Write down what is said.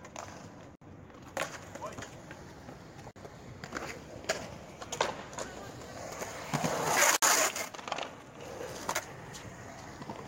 (no speech)